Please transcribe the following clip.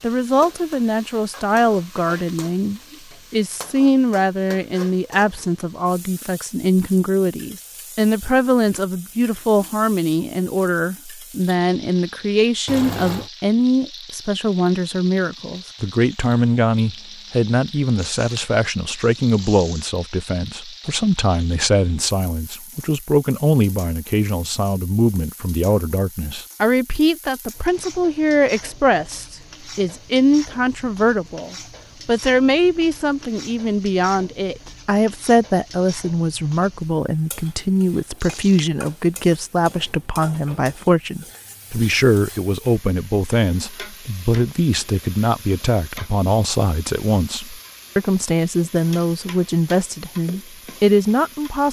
The result of a natural style of gardening is seen rather in the absence of all defects and incongruities, in the prevalence of a beautiful harmony and order, than in the creation of any special wonders or miracles. The great Tarmangani had not even the satisfaction of striking a blow in self-defense. For some time they sat in silence, which was broken only by an occasional sound of movement from the outer darkness. I repeat that the principle here expressed is incontrovertible, but there may be something even beyond it. I have said that Ellison was remarkable in the continuous profusion of good gifts lavished upon him by fortune. To be sure, it was open at both ends, but at least they could not be attacked upon all sides at once. Circumstances than those which invested him, it is not impossible